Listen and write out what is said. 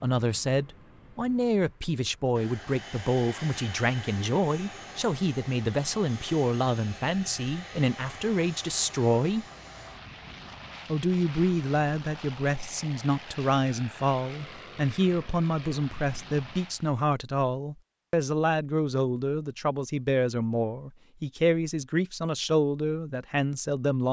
Another said, "Why, ne'er a peevish boy would break the bowl from which he drank in joy. Shall he that made the vessel in pure love and fancy in an after rage destroy?" "Oh, do you breathe, lad, that your breath seems not to rise and fall, And here upon my bosom pressed there beats no heart at all? As the lad grows older, the troubles he bears are more, He carries his griefs on a shoulder that hand seldom long.